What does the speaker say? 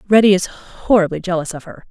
Reddy is horribly jealous of her.